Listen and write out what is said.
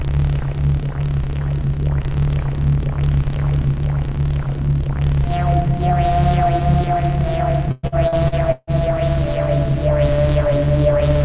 (no speech)